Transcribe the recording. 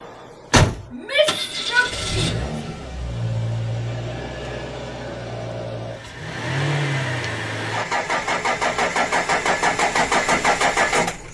(no speech)